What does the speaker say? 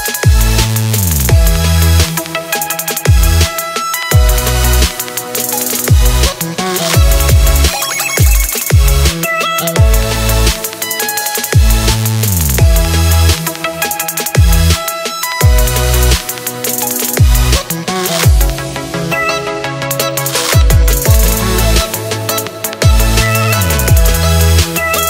(no speech)